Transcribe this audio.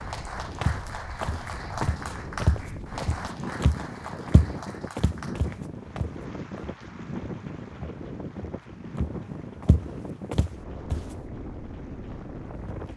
(no speech)